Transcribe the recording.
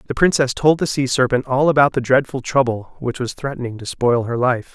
The princess told the sea serpent all about the dreadful trouble which was threatening to spoil her life.